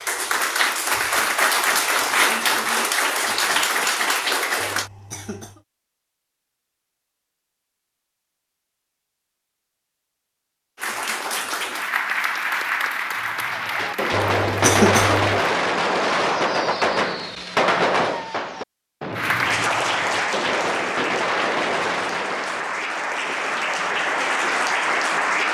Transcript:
(no speech)